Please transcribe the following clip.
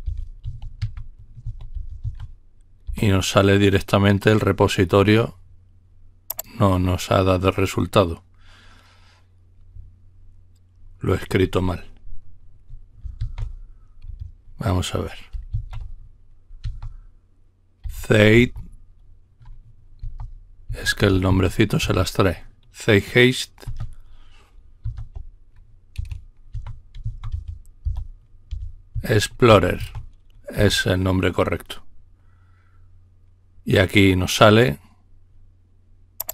y nos sale directamente el repositorio, no nos ha dado el resultado. Lo he escrito mal. Vamos a ver. Zeit, es que el nombrecito se las trae. Zeitheist. Explorer es el nombre correcto. Y aquí nos sale